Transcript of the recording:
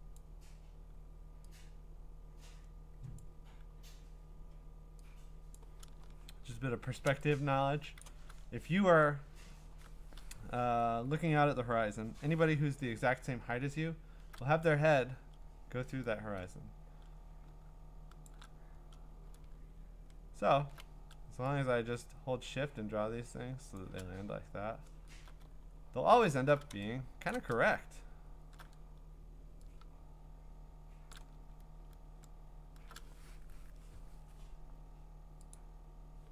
Just a bit of perspective knowledge. If you are looking out at the horizon, anybody who's the exact same height as you will have their head go through that horizon. So, as long as I just hold shift and draw these things so that they land like that, they'll always end up being kind of correct.